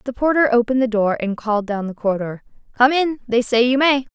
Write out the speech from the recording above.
The porter opened the door and called down the corridor. "Come in, they say you may."